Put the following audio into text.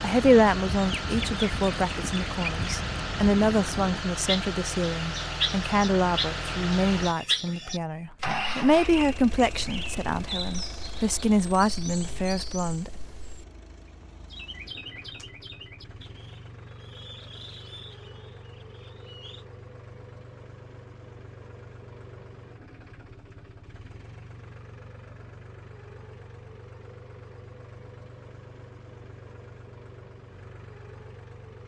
A heavy lamp was on each of the 4 brackets in the corners, and another swung from the centre of the ceiling, and candelabra threw many lights from the piano. "It may be her complexion," said Aunt Helen. "Her skin is whiter than the fairest blonde."